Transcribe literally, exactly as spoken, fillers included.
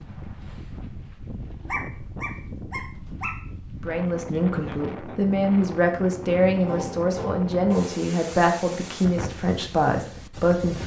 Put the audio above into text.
Brainless nincompoop, the man whose reckless daring and resourceful ingenuity had baffled the keenest French spies, both in